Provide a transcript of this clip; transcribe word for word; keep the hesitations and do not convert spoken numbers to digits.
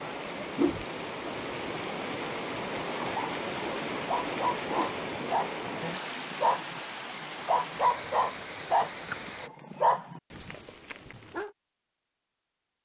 (no speech)